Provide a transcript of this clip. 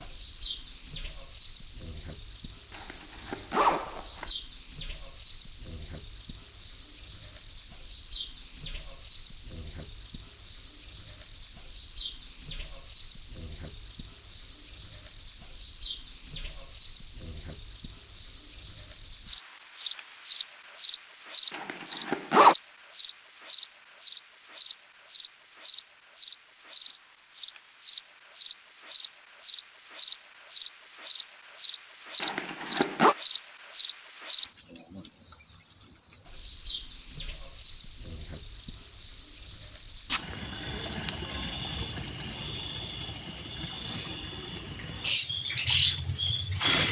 (no speech)